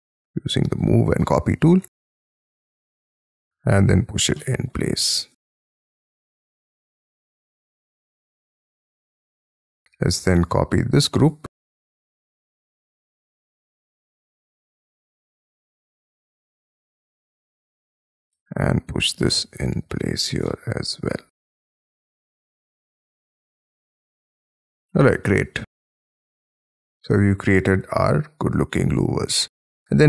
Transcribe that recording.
using the move and copy tool, and then push it in place. Let's then copy this group and push this in place here as well. Alright, great. So we created our good looking louvers. And then